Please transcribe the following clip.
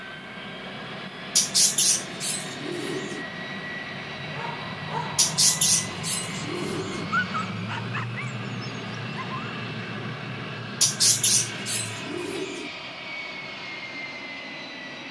(no speech)